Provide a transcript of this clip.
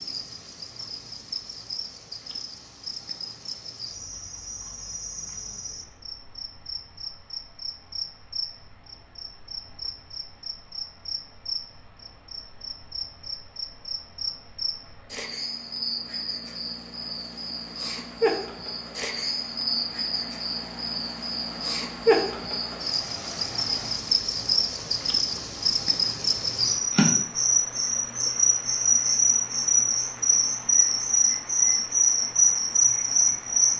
(no speech)